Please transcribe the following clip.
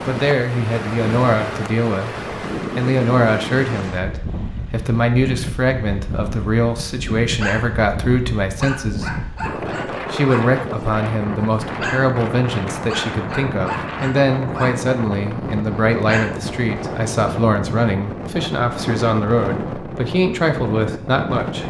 But there he had Leonora to deal with, and Leonora assured him that if the minutest fragment of the real situation ever got through to my senses, she would wreak upon him the most terrible vengeance that she could think of. And then, quite suddenly, in the bright light of the street, I saw Florence running. Fishing officer's on the road, but he ain't trifled with, not much.